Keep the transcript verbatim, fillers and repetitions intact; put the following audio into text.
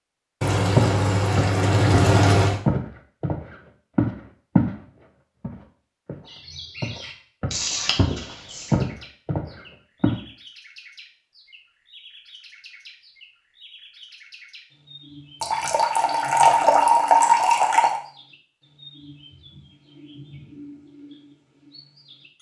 (no speech)